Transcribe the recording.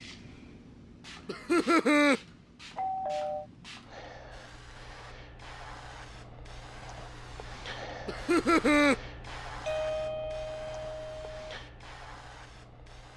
(no speech)